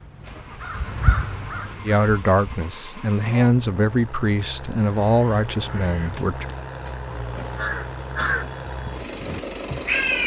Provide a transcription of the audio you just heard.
The outer darkness, and the hands of every priest and of all righteous men were